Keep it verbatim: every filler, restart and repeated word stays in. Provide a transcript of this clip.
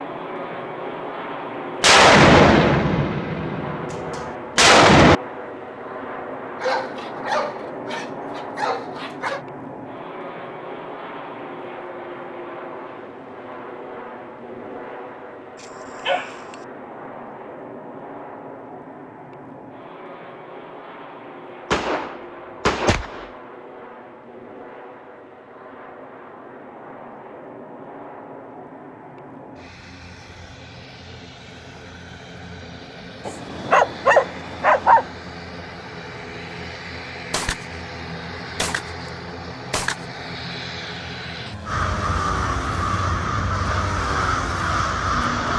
(no speech)